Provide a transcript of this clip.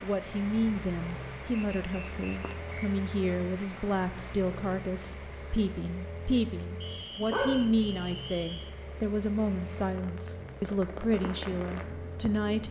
What's he mean, then? He muttered huskily, coming here with his black steel carcass, peeping. What's he mean, I say? There was a moment's silence. He's looked pretty, Sheila. Tonight,